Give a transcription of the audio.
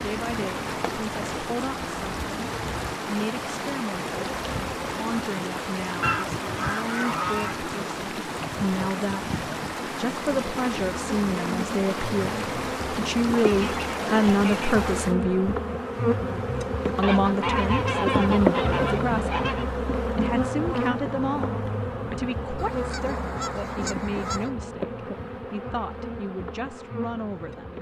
Day by day, Princess Oda made experiments conjuring up now this round gold person. Now that, just for the pleasure of seeing them as they appeared, but she really had another purpose in view. On the manga terms, as a nimble as a grasshopper, it had soon counted them all. But to be quite certain that he had made no mistake, he thought he would just run over them.